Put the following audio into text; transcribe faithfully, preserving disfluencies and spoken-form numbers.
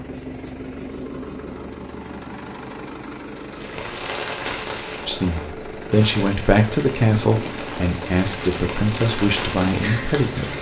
Then she went back to the castle and asked if the princess wished to buy any petticoats.